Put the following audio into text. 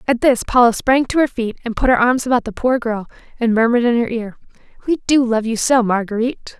At this, Paula sprang to her feet and put her arms about the poor girl and murmured in her ear, "We do love you so, Marguerite."